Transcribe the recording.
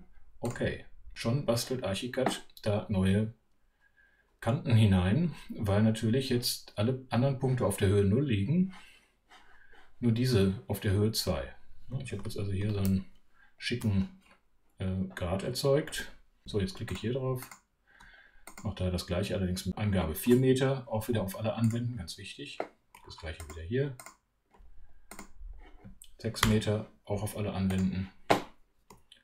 Okay, schon bastelt Archicad da neue Kanten hinein, weil natürlich jetzt alle anderen Punkte auf der Höhe 0 liegen, nur diese auf der Höhe 2. Ich habe jetzt also hier so einen schicken Grad erzeugt. So, jetzt klicke ich hier drauf. Mache da das gleiche, allerdings mit Angabe 4 Meter, auch wieder auf alle anwenden, ganz wichtig. Das gleiche wieder hier. 6 Meter, auch auf alle anwenden.